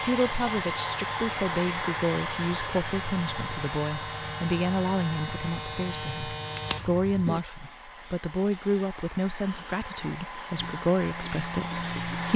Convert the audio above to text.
Fyodor Pavlovitch strictly forbade Grigori to use corporal punishment to the boy, and began allowing him to come upstairs to him, Grigori and Marfa, but the boy grew up with no sense of gratitude, as Grigori expressed it.